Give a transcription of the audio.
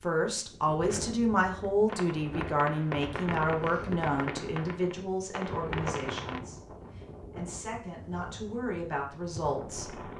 First, always to do my whole duty regarding making our work known to individuals and organizations. And second, not to worry about the results.